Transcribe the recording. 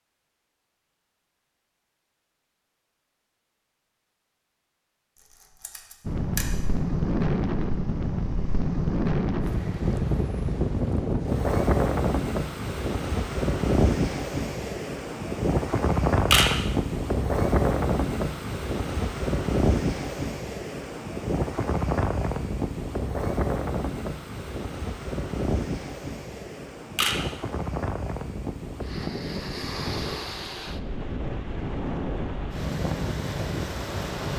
(no speech)